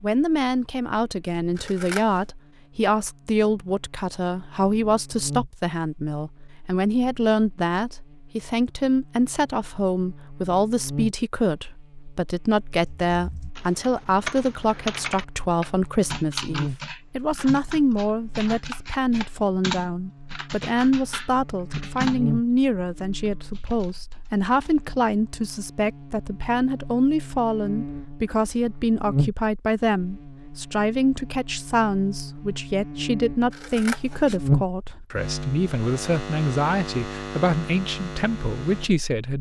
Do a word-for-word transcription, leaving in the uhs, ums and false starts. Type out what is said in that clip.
When the man came out again into the yard, he asked the old woodcutter how he was to stop the handmill, and when he had learned that, he thanked him and set off home with all the speed he could, but did not get there until after the clock had struck twelve on Christmas Eve. It was nothing more than that his pen had fallen down, but Anne was startled at finding him nearer than she had supposed, and half inclined to suspect that the pen had only fallen because he had been occupied by them, striving to catch sounds which yet she did not think he could have caught. And even with a certain anxiety about an ancient temple which he said had